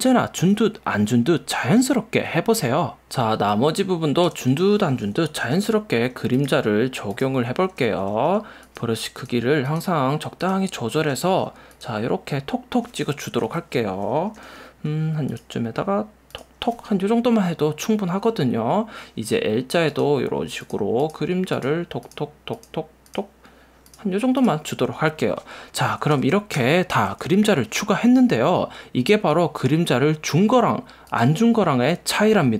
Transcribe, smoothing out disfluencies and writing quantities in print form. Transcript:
언제나 준 듯 안 준 듯 자연스럽게 해보세요. 자, 나머지 부분도 준 듯 안 준 듯 자연스럽게 그림자를 적용을 해볼게요. 브러쉬 크기를 항상 적당히 조절해서 자, 이렇게 톡톡 찍어 주도록 할게요. 한 요쯤에다가 톡톡 한 요정도만 해도 충분하거든요. 이제 L자에도 이런 식으로 그림자를 톡톡톡톡 한 요정도만 주도록 할게요. 자, 그럼 이렇게 다 그림자를 추가했는데요. 이게 바로 그림자를 준 거랑 안 준 거랑의 차이랍니다.